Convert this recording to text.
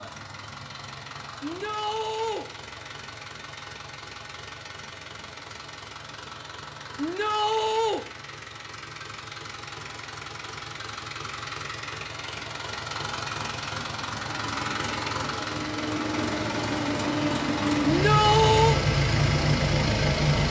No! No! No!